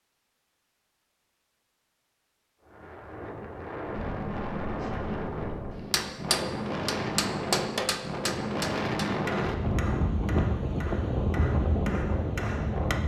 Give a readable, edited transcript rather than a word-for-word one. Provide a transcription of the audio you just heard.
(no speech)